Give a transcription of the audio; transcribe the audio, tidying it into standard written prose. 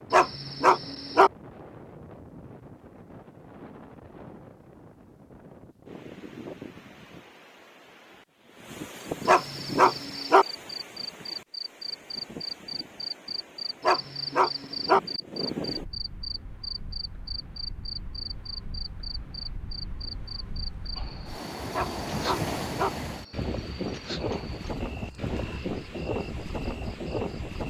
(no speech)